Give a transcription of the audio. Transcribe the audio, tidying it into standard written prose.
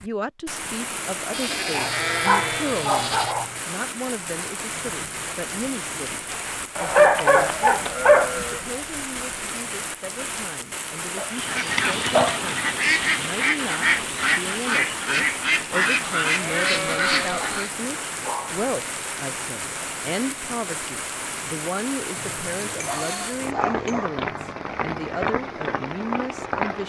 You ought to speak of other states in the plural number. Not one of them is a city, but many cities. Supposing you were to do this several times, and the reduction is so constant, might you not, being an expert, overturn more than one stout personage? Wealth, I say, and poverty. The one is the parent of luxury and indolence, and the other of meanness and vicious.